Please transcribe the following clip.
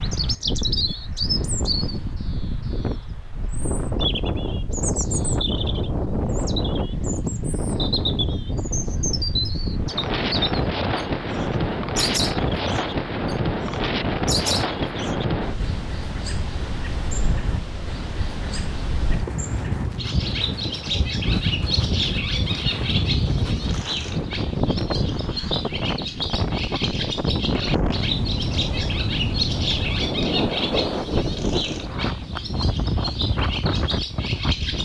(no speech)